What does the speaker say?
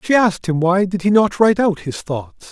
She asked him why did he not write out his thoughts.